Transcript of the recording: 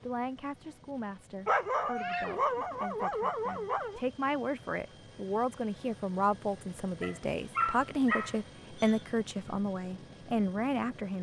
The Lancaster schoolmaster heard of the boat and said to her friend, "Take my word for it, the world's going to hear from Rob Fulton some of these days." Pocket handkerchief and the kerchief on the way, and ran after him